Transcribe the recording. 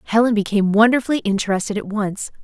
Helen became wonderfully interested at once.